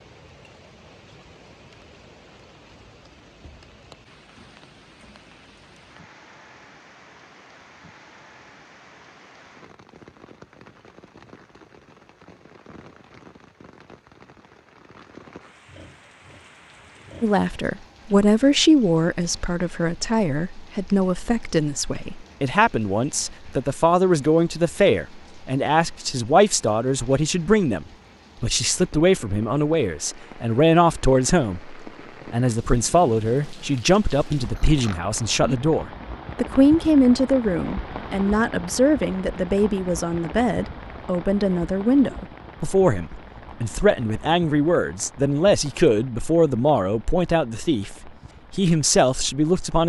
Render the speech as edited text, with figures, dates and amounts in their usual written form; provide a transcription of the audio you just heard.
Laughter. Whatever she wore as part of her attire had no effect in this way. It happened once that the father was going to the fair and asked his wife's daughters what he should bring them, but she slipped away from him unawares and ran off towards home. And as the prince followed her, she jumped up into the pigeon house and shut the door. The queen came into the room and, not observing that the baby was on the bed, opened another window before him and threatened with angry words that unless he could, before the morrow, point out the thief, he himself should be looked upon